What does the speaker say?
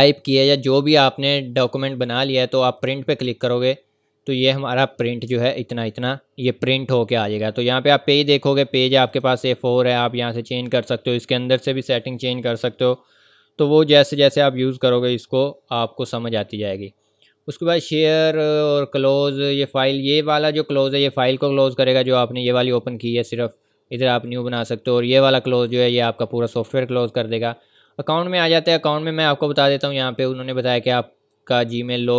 Type किया या जो भी आपने डॉक्यूमेंट बना लिया है तो आप प्रिंट पे क्लिक करोगे तो ये हमारा प्रिंट जो है इतना ये प्रिंट होके आ जाएगा। तो यहाँ पे आप पेज देखोगे, पेज आपके पास A4 है, आप यहाँ से चेंज कर सकते हो, इसके अंदर से भी सेटिंग चेंज कर सकते हो। तो वो जैसे जैसे आप यूज़ करोगे इसको आपको समझ आती जाएगी। उसके बाद शेयर और क्लोज़, ये फ़ाइल, ये वाला जो क्लोज़ है ये फ़ाइल को क्लोज़ करेगा जो आपने ये वाली ओपन की है, सिर्फ इधर आप न्यू बना सकते हो। और ये वाला क्लोज़ जो है ये आपका पूरा सॉफ्टवेयर क्लोज़ कर देगा। अकाउंट में आ जाते हैं। अकाउंट में मैं आपको बता देता हूँ, यहाँ पे उन्होंने बताया कि आपका जीमेल